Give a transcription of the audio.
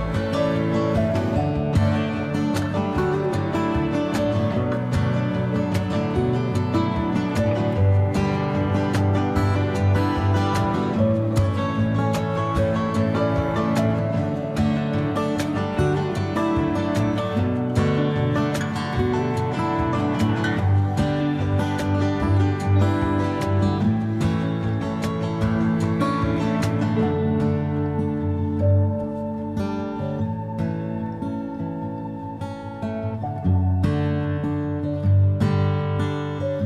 (no speech)